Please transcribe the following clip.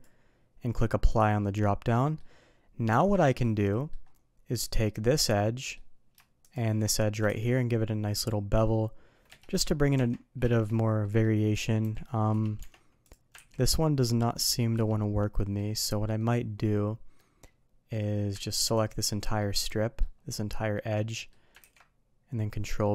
and click apply on the drop down. Now what I can do is take this edge and this edge right here and give it a nice little bevel just to bring in a bit of more variation. This one does not seem to want to work with me, so what I might do is just select this entire strip, this entire edge, and then Control